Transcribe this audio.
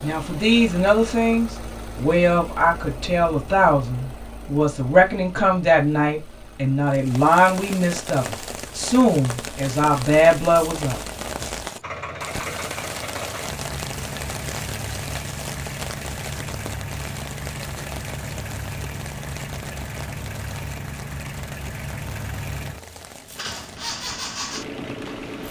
Now for these and other things, whereof I could tell 1,000, was the reckoning come that night, and not a line we missed of it, soon as our bad blood was up.